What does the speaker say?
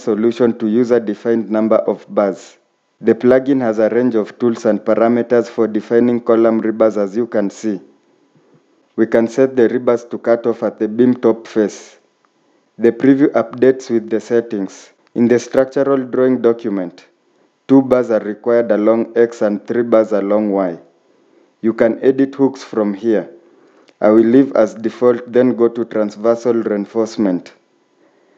solution to user-defined number of bars. The plugin has a range of tools and parameters for defining column rebars, as you can see. We can set the rebars to cut off at the beam top face. The preview updates with the settings. In the structural drawing document, 2 bars are required along X and 3 bars along Y. You can edit hooks from here. I will leave as default, then go to transversal reinforcement.